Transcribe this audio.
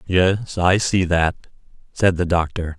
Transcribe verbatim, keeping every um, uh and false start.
"Yes, I see that," said the doctor.